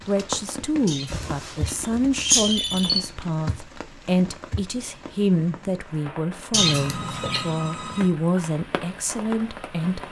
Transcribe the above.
scratches too, but the sun shone on his path, and it is him that we will follow, for he was an excellent and